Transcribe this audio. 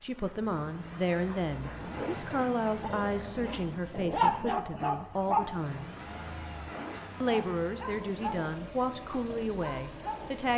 She put them on, there and then, Miss Carlyle's eyes searching her face inquisitively all the time. The laborers, their duty done, walked coolly away. The